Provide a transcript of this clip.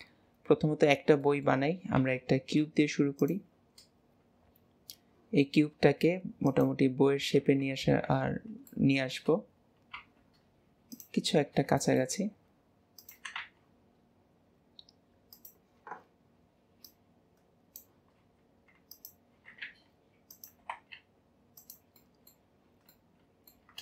প্রথমত একটা বই বানাই, আমরা একটা কিউব দিয়ে শুরু করি। এই কিউবটাকে মোটামুটি বইয়ের শেপে নিয়ে আসবো কিছু একটা কাছাকাছি।